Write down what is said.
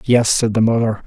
Yes, said the mother.